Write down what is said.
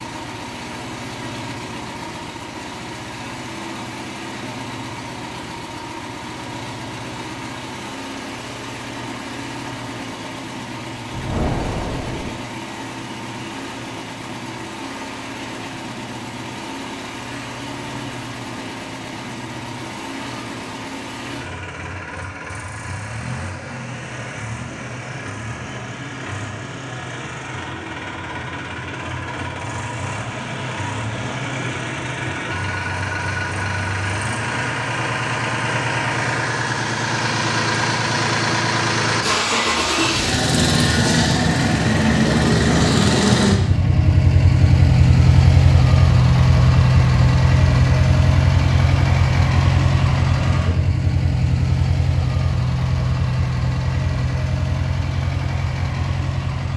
(no speech)